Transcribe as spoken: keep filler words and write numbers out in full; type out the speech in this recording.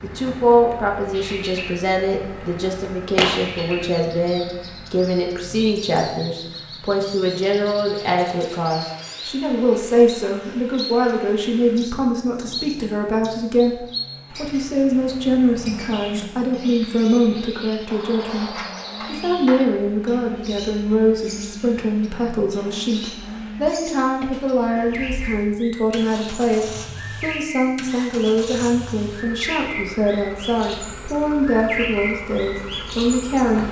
The twofold proposition just presented, the justification for which has been given in preceding chapters, points to a general and adequate cause. She never will say so, and a good while ago she made me promise not to speak to her about it again. What you say is most generous and kind. I don't mean for a moment to correct your judgment. We found Mary in the garden gathering roses and sprinkling the petals on a sheet. Then Tarrant with the lyre into his hands and taught him how to play it. Phil's son sank low behind the cliff, and a shout was heard outside. Poor and barefoot Wallace Days, only caring